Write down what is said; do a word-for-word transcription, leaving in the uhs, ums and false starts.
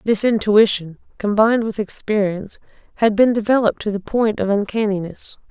This intuition, combined with experience, had been developed to the point of uncanniness.